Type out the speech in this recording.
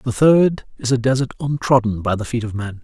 The third is a desert untrodden by the feet of men.